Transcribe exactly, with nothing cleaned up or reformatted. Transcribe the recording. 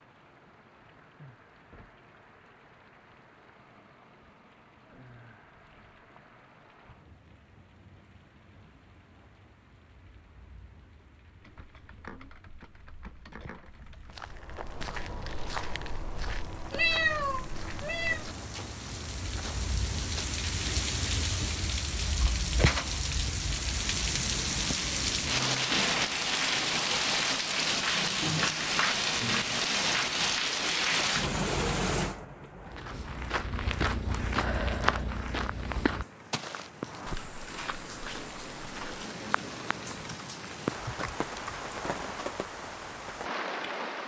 (no speech)